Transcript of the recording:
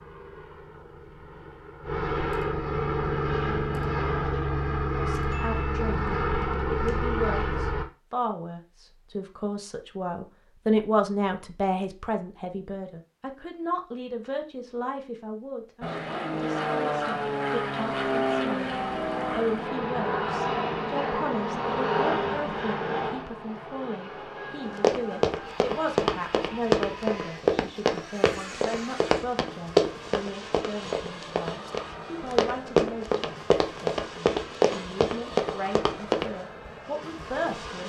It would be worse, far worse, to have caused such woe than it was now to bear his present heavy burden. I could not lead a virtuous life if I would. I should only disgrace or in few words, Joe promised that if all earthly could keep her from falling, he would do it. It was perhaps no great wonder that she should prefer one so much above Joe than the external things of life. By right of nature, in movement, rank, and spirit, what would burst